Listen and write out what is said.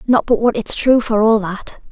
Not but what it's true for all that.